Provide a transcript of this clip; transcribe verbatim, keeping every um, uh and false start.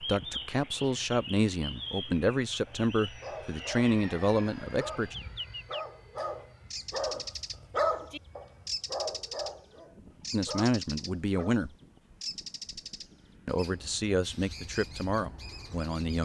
Duct Capsule Shopnasium opened every September for the training and development of experts. Business management would be a winner. Over to see us make the trip tomorrow, went on the young